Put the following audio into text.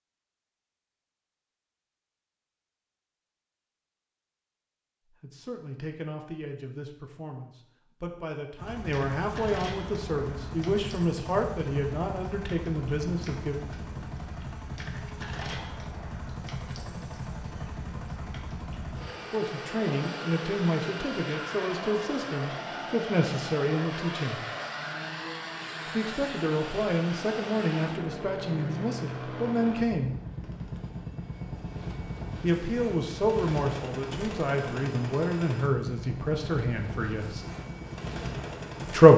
had certainly taken off the edge of this performance, but by the time they were halfway on with the service, he wished from his heart that he had not undertaken the business of giving. Course of training and obtain my certificate so as to assist him, if necessary, in the teaching. He expected a reply on the second morning after dispatching his missive, but none came. The appeal was so remorseful that June's eyes were even wetter than hers as he pressed her hand for yes.